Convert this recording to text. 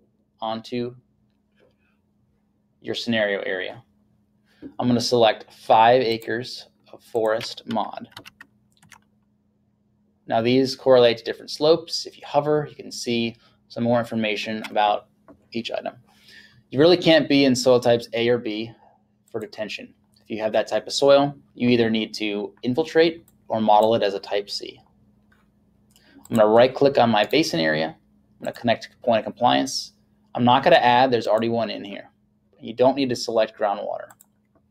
onto your scenario area. I'm going to select 5 acres of forest mod. Now these correlate to different slopes. If you hover, you can see some more information about each item. You really can't be in soil types A or B for detention. If you have that type of soil, you either need to infiltrate or model it as a type C. I'm going to right click on my basin area. I'm going to connect to point of compliance. I'm not going to add, there's already one in here. You don't need to select groundwater.